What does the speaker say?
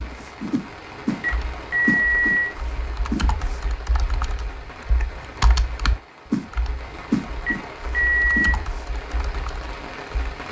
(no speech)